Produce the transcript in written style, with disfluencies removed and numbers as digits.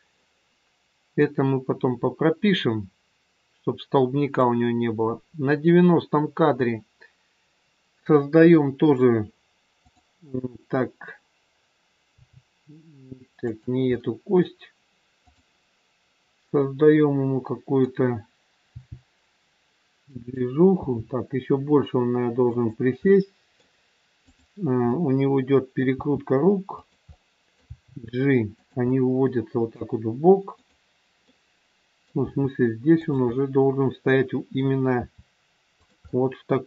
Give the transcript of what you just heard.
Это мы потом попропишем, чтобы столбняка у него не было. На 90-м кадре создаем тоже так не эту кость. Создаем ему какую-то движуху. Так, еще больше он, наверное, должен присесть. У него идет перекрутка рук. G. Они уводятся вот так вот в бок. Ну, в смысле, здесь он уже должен стоять именно вот в таком.